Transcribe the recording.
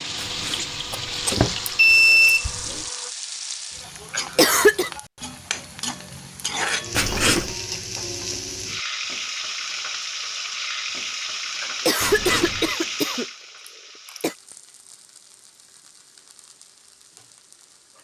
(no speech)